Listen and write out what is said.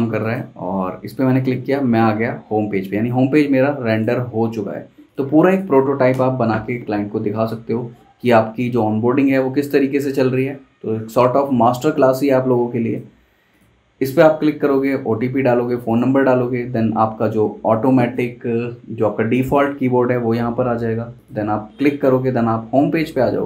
कर रहा है और इस पर मैंने क्लिक किया, मैं आ गया होम पेज पे, यानी होम पेज मेरा रेंडर हो चुका है। तो पूरा एक प्रोटोटाइप आप बना के क्लाइंट को दिखा सकते हो कि आपकी जो ऑनबोर्डिंग है वो किस तरीके से चल रही है। तो एक सॉर्ट ऑफ मास्टर क्लास ही आप लोगों के लिए। इस पर आप क्लिक करोगे, OTP डालोगे, फ़ोन नंबर डालोगे, देन आपका जो ऑटोमेटिक जो आपका डिफ़ॉल्ट कीबोर्ड है वो यहाँ पर आ जाएगा। देन आप क्लिक करोगे, देन आप होम पेज पे आ जाओगे।